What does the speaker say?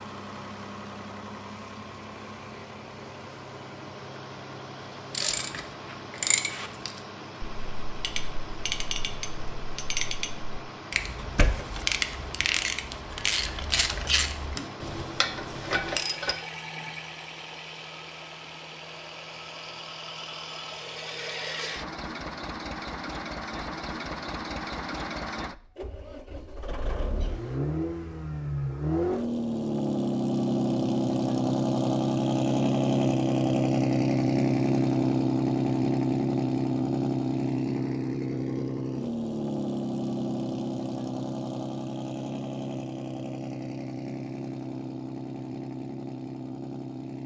(no speech)